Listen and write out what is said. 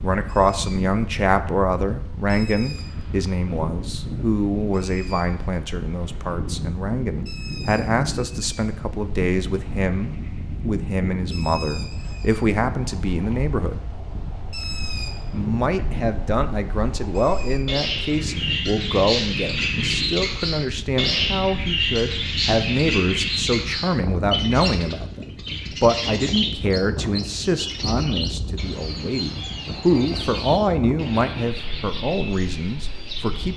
run across some young chap or other, Rangan, his name was, who was a vine planter in those parts, and Rangan had asked us to spend a couple of days with him and his mother, if we happened to be in the neighborhood. Might have done, I grunted, well, in that case, we'll go and get him. I still couldn't understand how he could have neighbors so charming without knowing about them. But I didn't care to insist on this to the old lady, who, for all I knew, might have her own reasons for keeping